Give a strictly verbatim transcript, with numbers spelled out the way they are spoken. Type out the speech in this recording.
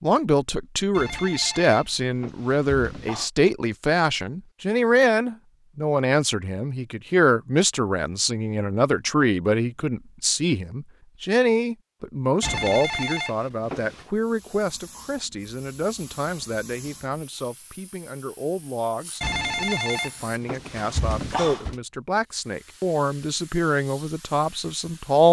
Longbill took two or three steps in rather a stately fashion. "Jenny Wren!" No one answered him. He could hear Mister Wren singing in another tree, but he couldn't see him. "Jenny!" But most of all, Peter thought about that queer request of Christy's, and a dozen times that day he found himself peeping under old logs in the hope of finding a cast-off coat of Mister Blacksnake, form disappearing over the tops of some tall